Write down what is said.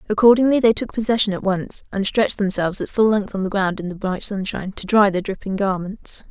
Accordingly, they took possession at once, and stretched themselves at full length on the ground in the bright sunshine, to dry their dripping garments.